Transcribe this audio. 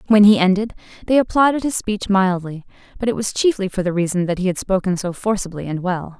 When he ended, they applauded his speech mildly, but it was chiefly for the reason that he had spoken so forcibly and well.